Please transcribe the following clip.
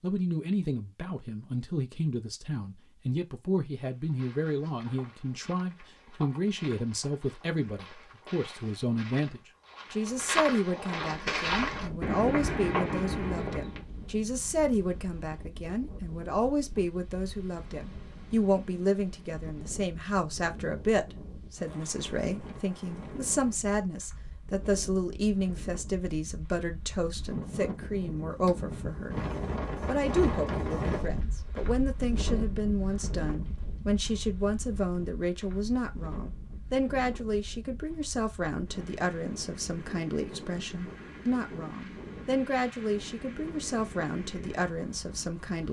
Nobody knew anything about him until he came to this town, and yet before he had been here very long, he had contrived to ingratiate himself with everybody, of course to his own advantage. Jesus said he would come back again, and would always be with those who loved him. Jesus said he would come back again, and would always be with those who loved him. You won't be living together in the same house after a bit, said Mrs. Ray, thinking, with some sadness, that those little evening festivities of buttered toast and thick cream were over for her. But I do hope you will be friends. But when the thing should have been once done, when she should once have owned that Rachel was not wrong, then gradually she could bring herself round to the utterance of some kindly expression. Not wrong. Then gradually she could bring herself round to the utterance of some kindly